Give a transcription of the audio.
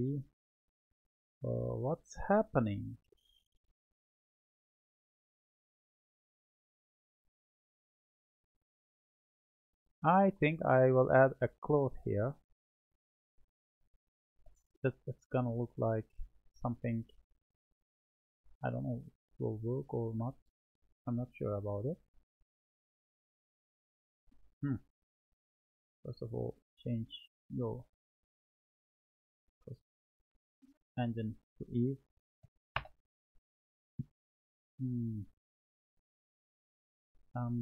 What's happening? I think I will add a cloth here. It's gonna look like something, I don't know if it will work or not. I'm not sure about it. First of all, change your engine to Eve.